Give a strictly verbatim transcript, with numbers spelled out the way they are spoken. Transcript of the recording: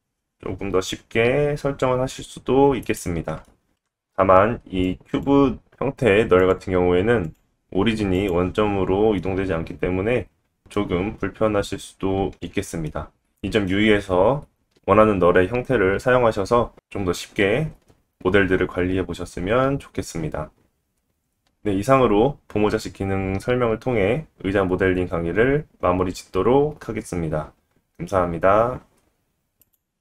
조금 더 쉽게 설정을 하실 수도 있겠습니다. 다만 이 큐브 형태의 널 같은 경우에는 오리진이 원점으로 이동되지 않기 때문에 조금 불편하실 수도 있겠습니다. 이 점 유의해서 원하는 널의 형태를 사용하셔서 좀 더 쉽게 모델들을 관리해 보셨으면 좋겠습니다. 네, 이상으로 부모자식 기능 설명을 통해 의자 모델링 강의를 마무리 짓도록 하겠습니다. 감사합니다.